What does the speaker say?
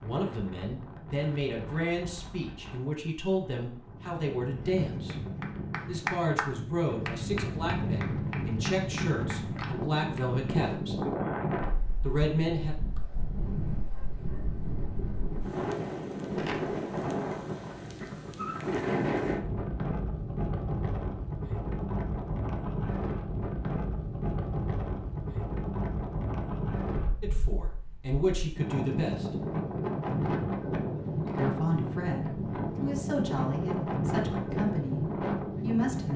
One of the men then made a grand speech in which he told them how they were to dance. This barge was rowed by 6 black men in checked shirts and black velvet caps. The red men had... for, and which he could do the best. You're fond of Fred, who is so jolly and such good company. You must have